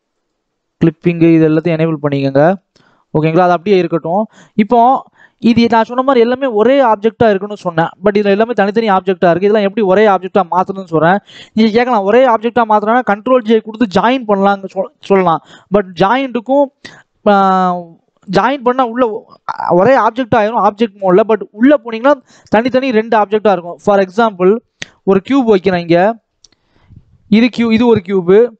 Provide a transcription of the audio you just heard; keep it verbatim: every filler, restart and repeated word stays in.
கிளிப்பிங்கு இது எல்லாத்தையும் எனேபிள் பண்ணிக்கோங்க. ஓகேங்களா, அது அப்படியே இருக்கட்டும். இப்போ இது நான் சொன்ன மாதிரி எல்லாமே ஒரே ஆப்ஜெக்டாக இருக்குன்னு சொன்னேன். பட் இதில் எல்லாமே தனித்தனி ஆப்ஜெக்டாக இருக்குது. இதெல்லாம் எப்படி ஒரே ஆப்ஜெக்டாக மாற்றணும்னு சொல்கிறேன். நீங்கள் கேட்கலாம், ஒரே ஆப்ஜெக்டாக மாற்றினா கண்ட்ரோல் ஜே கொடுத்து ஜாயின் பண்ணலாங்க சொல்லலாம். பட் ஜாயிண்ட்டுக்கும் ஜாயின் பண்ணால் உள்ள ஒரே ஆப்ஜெக்ட் ஆகிரும் ஆப்ஜெக்ட் மோடில். பட் உள்ளே போனீங்கன்னா தனித்தனி ரெண்டு ஆப்ஜெக்டாக இருக்கும். ஃபார் எக்ஸாம்பிள் ஒரு கியூப் வைக்கிறேன். இங்கே இது கியூ இது ஒரு கியூபு,